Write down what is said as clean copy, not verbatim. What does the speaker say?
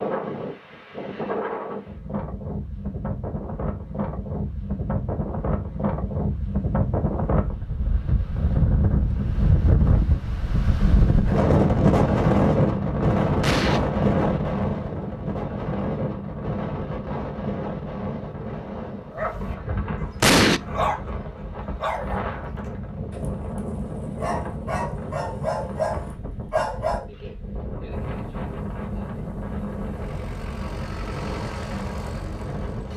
(no speech)